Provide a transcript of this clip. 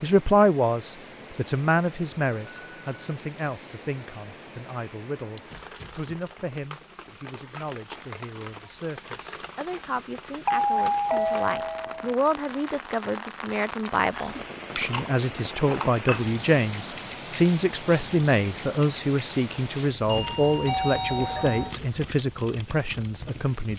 His reply was that a man of his merit had something else to think on than idle riddles. It was enough for him that he was acknowledged the hero of the circus. Other copies soon afterwards came to light. The world had rediscovered the Samaritan Bible. As it is taught by W. James, seems expressly made for us who are seeking to resolve all intellectual states into physical impressions accompanied